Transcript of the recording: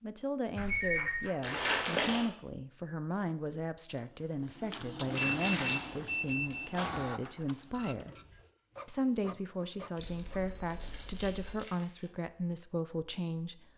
Matilda answered yes, mechanically, for her mind was abstracted and affected by the remembrance this scene was calculated to inspire. Some days before she saw Jane Fairfax, to judge of her honest regret in this woeful change,